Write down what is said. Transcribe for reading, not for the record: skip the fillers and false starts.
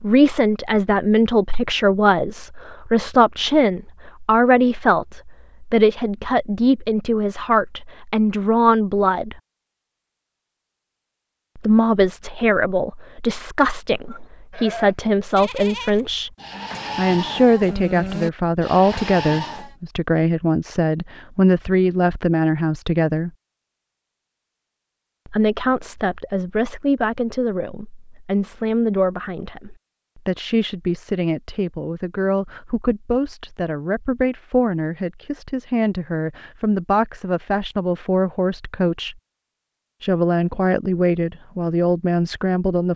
Recent as that mental picture was, Rostopchín already felt that it had cut deep into his heart and drawn blood. "The mob is terrible, disgusting," he said to himself in French. "I am sure they take after their father altogether," Mr. Grey had once said when the three left the manor house together. And the Count stepped as briskly back into the room and slammed the door behind him. That she should be sitting at table with a girl who could boast that a reprobate foreigner had kissed his hand to her from the box of a fashionable four-horsed coach. Chauvelin quietly waited while the old man scrambled on the